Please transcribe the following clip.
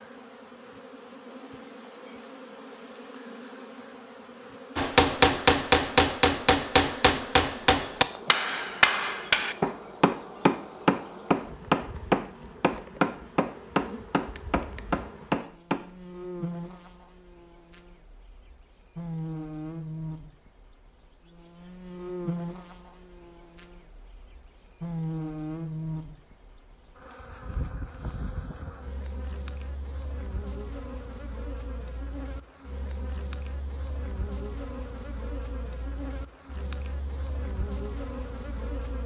(no speech)